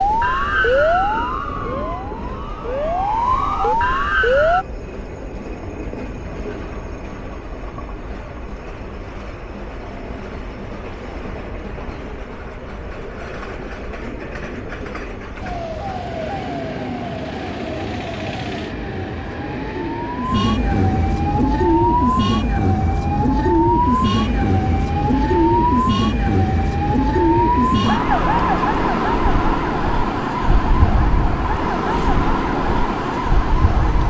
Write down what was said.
(no speech)